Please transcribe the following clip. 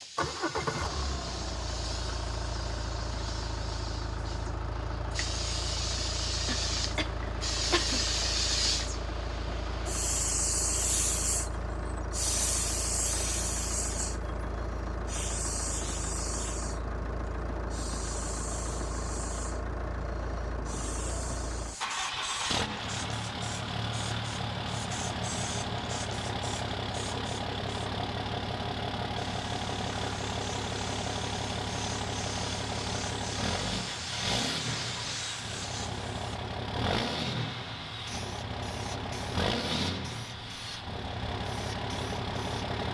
(no speech)